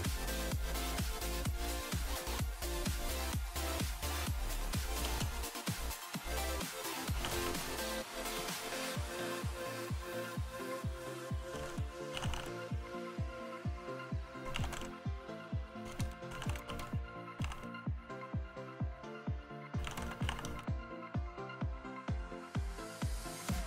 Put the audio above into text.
(no speech)